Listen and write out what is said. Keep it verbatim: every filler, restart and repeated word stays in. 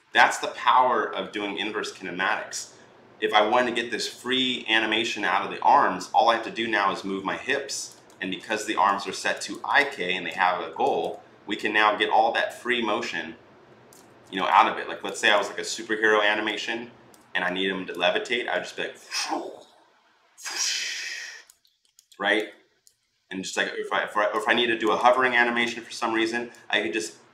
That's the power of doing inverse kinematics. If I wanted to get this free animation out of the arms, all I have to do now is move my hips. And because the arms are set to I K and they have a goal, we can now get all that free motion, you know, out of it. Like let's say I was like a superhero animation and I need them to levitate, I'd just be like, right? And just like if I, if I, if I need to do a hovering animation for some reason, I could just